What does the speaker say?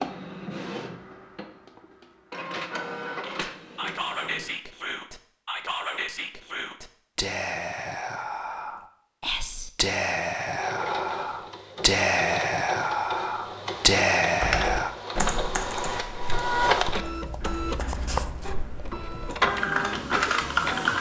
(no speech)